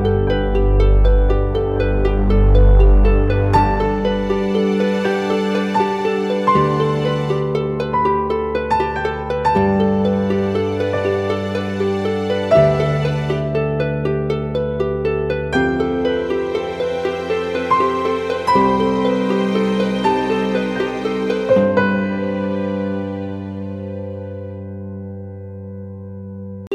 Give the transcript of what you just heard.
(no speech)